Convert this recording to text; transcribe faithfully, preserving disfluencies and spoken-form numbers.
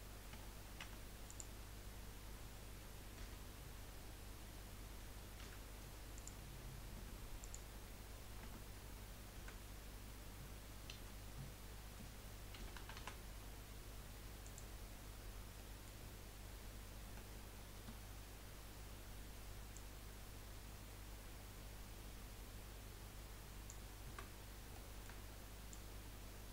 (no speech)